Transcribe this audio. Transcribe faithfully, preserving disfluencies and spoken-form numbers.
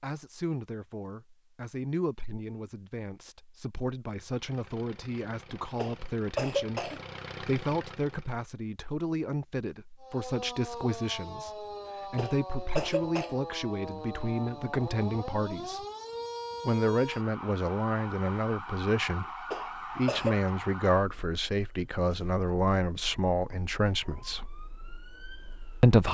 As soon, therefore, as a new opinion was advanced, supported by such an authority as to call up their attention, they felt their capacity totally unfitted for such disquisitions, and they perpetually fluctuated between the contending parties. When the regiment was aligned in another position, each man's regard for his safety caused another line of small entrenchments. And of